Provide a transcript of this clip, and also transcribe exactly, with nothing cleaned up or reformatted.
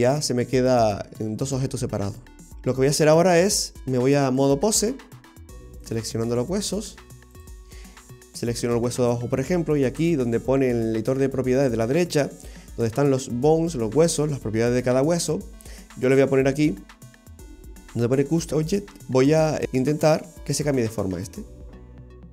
Ya se me queda en dos objetos separados. Lo que voy a hacer ahora es, me voy a modo pose, seleccionando los huesos. Selecciono el hueso de abajo, por ejemplo, y aquí donde pone el editor de propiedades de la derecha, donde están los bones, los huesos, las propiedades de cada hueso, yo le voy a poner aquí, donde pone Custom Object, voy a intentar que se cambie de forma este.